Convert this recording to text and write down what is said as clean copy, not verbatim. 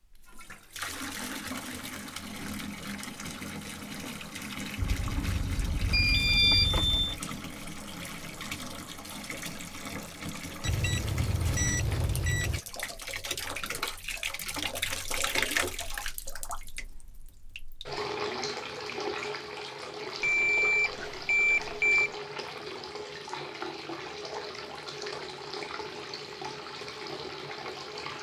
(no speech)